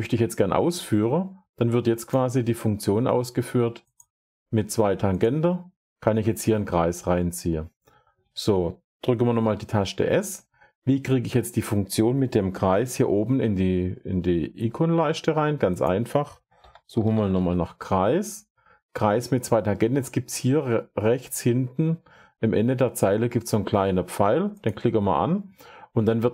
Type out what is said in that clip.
möchte ich jetzt gern ausführen, dann wird jetzt quasi die Funktion ausgeführt mit 2 Tangenten, kann ich jetzt hier einen Kreis reinziehen. So, drücken wir nochmal die Taste S. Wie kriege ich jetzt die Funktion mit dem Kreis hier oben in die Ikonenleiste rein? Ganz einfach. Suchen wir nochmal nach Kreis. Kreis mit 2 Tangenten. Jetzt gibt es hier rechts hinten am Ende der Zeile gibt es so einen kleinen Pfeil. Den klicken wir an und dann wird